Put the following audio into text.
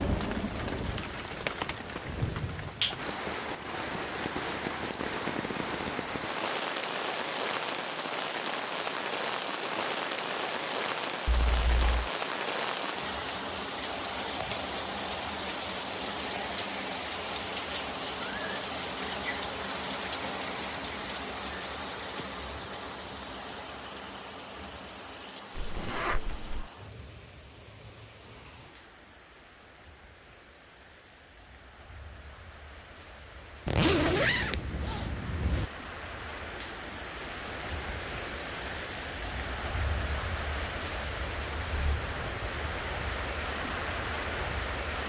(no speech)